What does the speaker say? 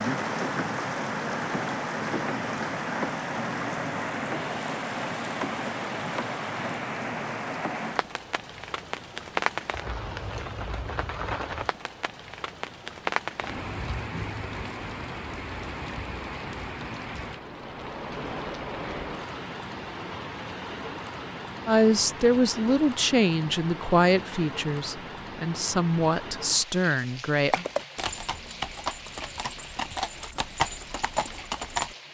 There was little change in the quiet features and somewhat stern gray